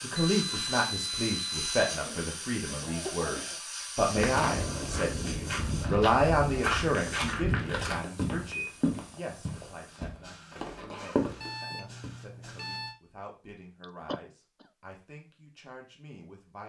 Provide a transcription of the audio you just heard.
The Caliph was not displeased with Fetnah for the freedom of these words. "But may I," said he, "rely on the assurance you give me of Madam's virtue?" "Yes," replied Fetnah. "Fetnah," said the Caliph, without bidding her rise, "I think you charge me with violence."